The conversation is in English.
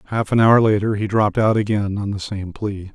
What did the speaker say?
Half an hour later, he dropped out again on the same plea.